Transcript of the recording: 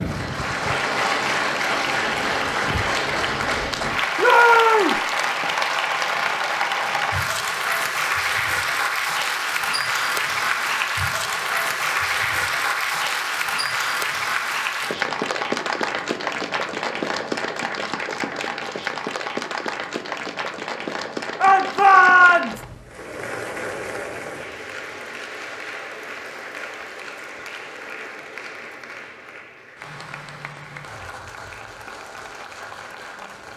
(no speech)